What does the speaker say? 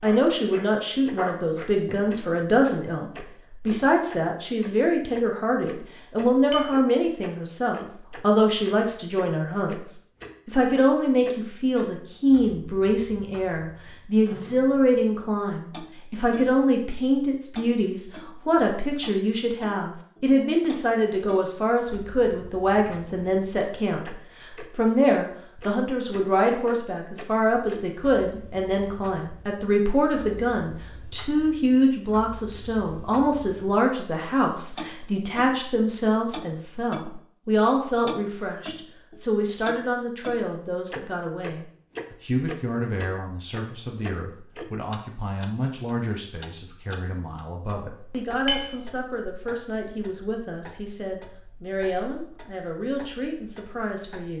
I know she would not shoot one of those big guns for a dozen elk. Besides that, she is very tender-hearted and will never harm anything herself, although she likes to join our hunts. If I could only make you feel the keen, bracing air, the exhilarating climb, if I could only paint its beauties, what a picture you should have. It had been decided to go as far as we could with the wagons and then set camp. From there, the hunters would ride horseback as far up as they could and then climb. At the report of the gun, 2 huge blocks of stone, almost as large as a house, detached themselves and fell. We all felt refreshed, so we started on the trail of those that got away. A cubic yard of air on the surface of the earth would occupy a much larger space if carried a mile above it. He got up from supper the first night he was with us. He said, "Mary Ellen, I have a real treat and surprise for you."